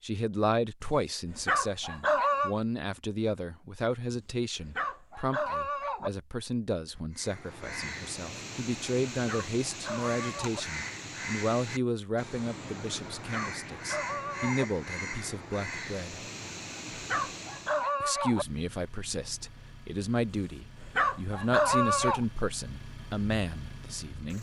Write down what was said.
She had lied twice in succession, one after the other, without hesitation, promptly, as a person does when sacrificing herself. He betrayed neither haste nor agitation, and while he was wrapping up the bishop's candlesticks, he nibbled at a piece of black bread. "Excuse me if I persist. It is my duty. You have not seen a certain person, a man, this evening."